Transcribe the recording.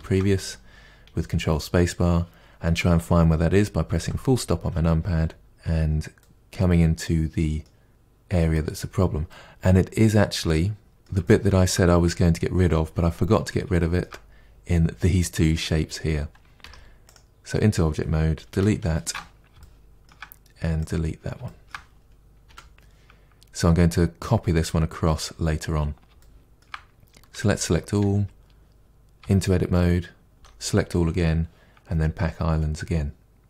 previous with Control Spacebar, and try and find where that is by pressing full stop on my numpad and coming into the area that's a problem. And it is actually the bit that I said I was going to get rid of, but I forgot to get rid of it in these two shapes here. So into object mode, delete that, and delete that one. So I'm going to copy this one across later on. So let's select all, into edit mode, select all again, and then pack islands again.